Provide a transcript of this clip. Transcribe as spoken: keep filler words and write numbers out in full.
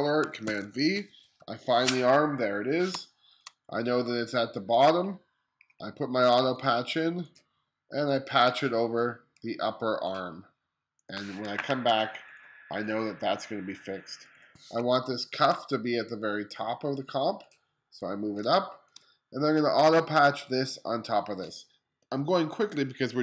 art, Command V. I find the arm, there it is. I know that it's at the bottom. I put my auto patch in, and I patch it over the upper arm. And when I come back, I know that that's going to be fixed. I want this cuff to be at the very top of the comp, so I move it up. And then I'm going to auto patch this on top of this. I'm going quickly because we're